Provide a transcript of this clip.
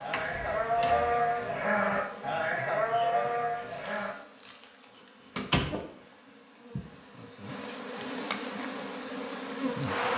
That's it.